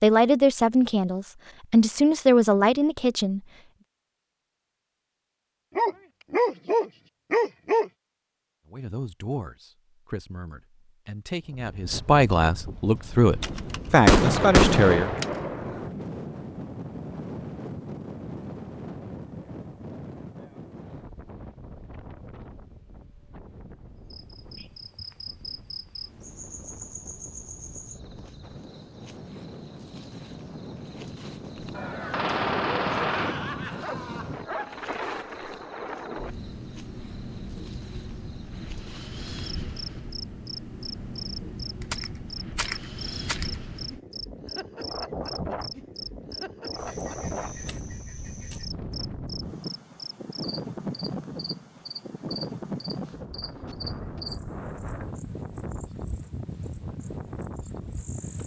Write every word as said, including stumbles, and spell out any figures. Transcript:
They lighted their seven candles, and as soon as there was a light in the kitchen, "Wait are those doors?" Chris murmured, and taking out his spyglass, looked through it. In fact, a Scottish Terrier.